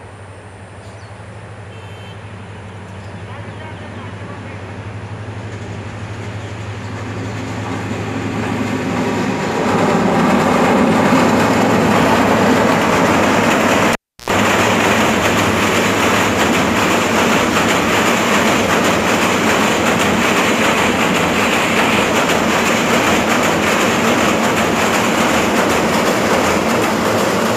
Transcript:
(no speech)